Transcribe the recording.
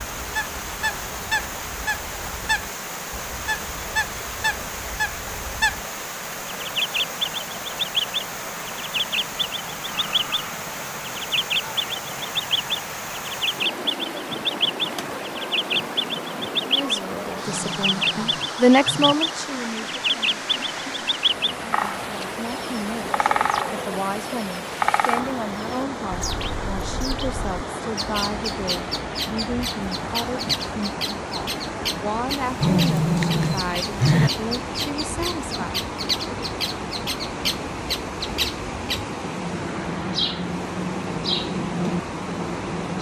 The next moment, she removed it. Matthew noticed that the wise woman, standing on her own hearth, while she herself stood by the gate, reading from the cottage into the hall. One after another she tried, until at length she was satisfied.